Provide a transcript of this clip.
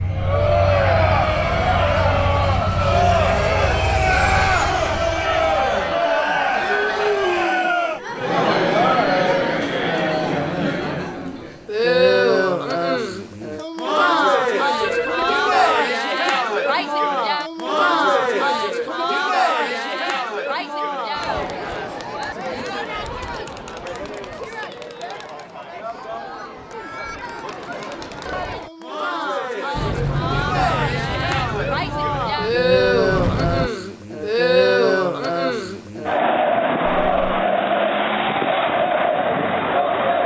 (no speech)